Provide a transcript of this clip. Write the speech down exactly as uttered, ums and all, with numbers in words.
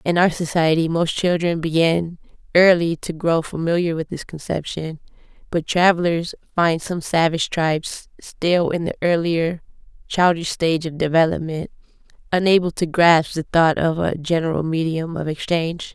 In our society, most children begin early to grow familiar with this conception, but travelers find some savage tribes still in the earlier, childish stage of development, unable to grasp the thought of a general medium of exchange.